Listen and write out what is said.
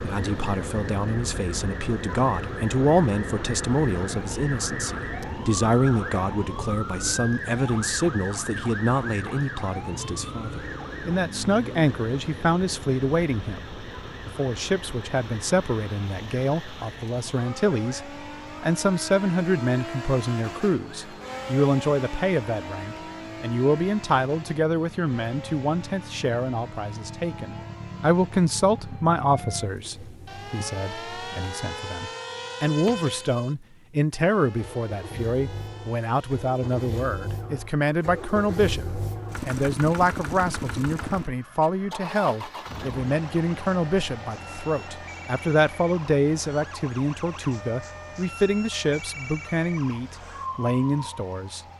Antipater fell down on his face and appealed to God and to all men for testimonials of his innocency, desiring that God would declare by some evident signals that he had not laid any plot against his father. In that snug anchorage he found his fleet awaiting him. The 4 ships which had been separated in that gale off the Lesser Antilles, and some 700 men composing their crews. You will enjoy the pay of that rank, and you will be entitled, together with your men, to 1/10 share in all prizes taken. I will consult my officers, he said, and he sent for them. And Wolverstone, in terror before that fury, went out without another word. It's commanded by Colonel Bishop, and there's no lack of rascals in your company follow you to hell if it meant getting Colonel Bishop by the throat. After that followed days of activity in Tortuga, refitting the ships, boucanning meat, laying in stores.